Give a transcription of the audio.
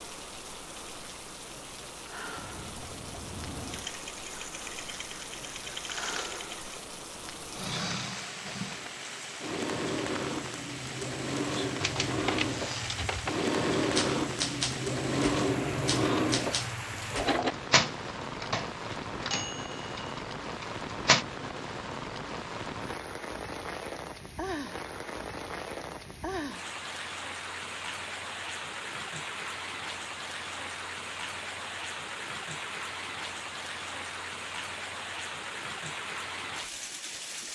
(no speech)